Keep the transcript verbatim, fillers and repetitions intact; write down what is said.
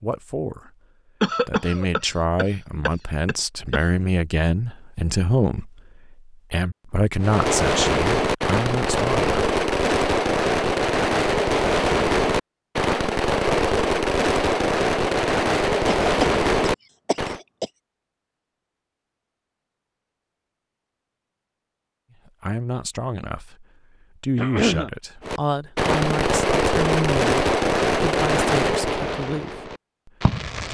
What for? That they may try a month hence to marry me again? And to whom? And, but I cannot, said she. I am not smaller. I am not strong enough. Do you shut it? Odd. I might turn in there. Goodbye, keep aloof.